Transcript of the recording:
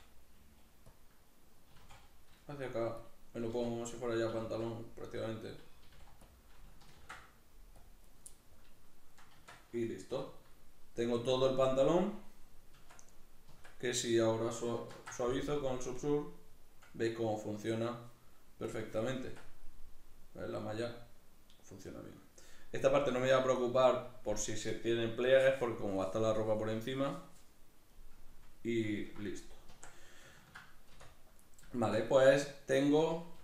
Hacia acá. Me lo pongo como si fuera ya pantalón, prácticamente. Y listo. Tengo todo el pantalón. Que si ahora suavizo con el Subsur, veis cómo funciona perfectamente. La malla funciona bien. Esta parte no me voy a preocupar por si se tienen pliegues, porque como va a estar la ropa por encima. Y listo. Vale, pues tengo